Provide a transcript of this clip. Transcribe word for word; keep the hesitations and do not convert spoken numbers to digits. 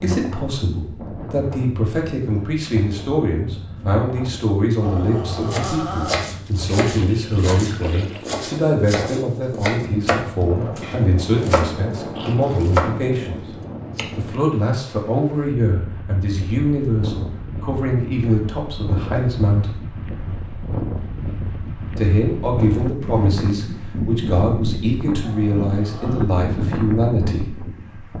Is it possible that the prophetic and priestly historians found these stories on the lips of the people and sought in this heroic way to divest them of their polytheistic form and, in certain respects, the moral implications? The flood lasts for over a year and is universal, covering even the tops of the highest mountain. To him are given the promises which God was eager to realize in the life of humanity.